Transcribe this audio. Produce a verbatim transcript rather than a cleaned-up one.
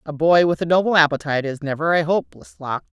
A boy with a noble appetite is never a hopeless lock.